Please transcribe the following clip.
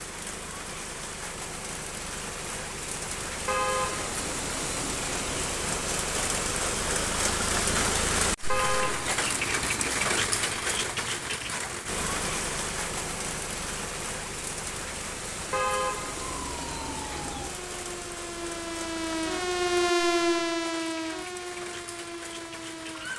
(no speech)